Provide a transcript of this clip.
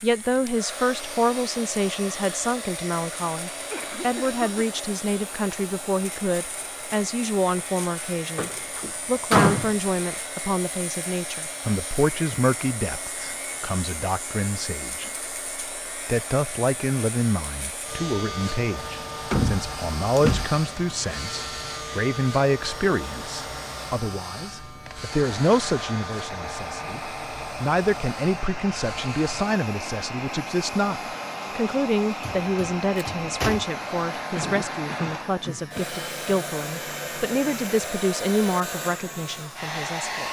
Yet though his first horrible sensations had sunk into melancholy, Edward had reached his native country before he could, as usual on former occasions, look round for enjoyment upon the face of nature. From the porch's murky depths comes a doctrine sage, that doth liken living mind to a written page, since all knowledge comes through sense, graven by experience. Otherwise, if there is no such universal necessity, neither can any preconception be a sign of a necessity which exists not. Concluding that he was indebted to his friendship for his rescue from the clutches of gifted Gilfillan, but neither did this produce any mark of recognition from his escort.